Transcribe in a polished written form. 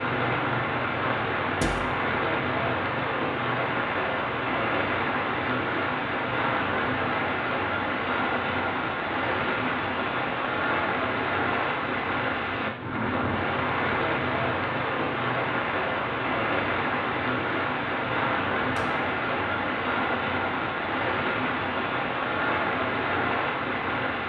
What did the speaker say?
(no speech)